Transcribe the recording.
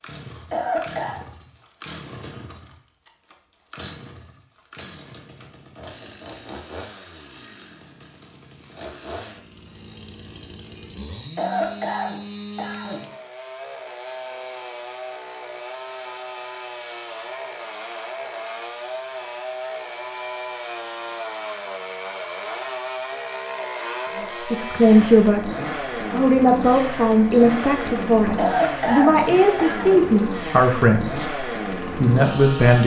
exclaimed Hubert, holding up both hands in a fractured voice. Do my ears deceive me? Our friends, who met with bandits